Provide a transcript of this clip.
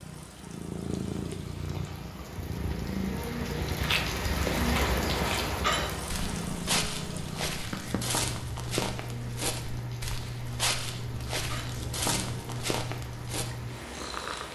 (no speech)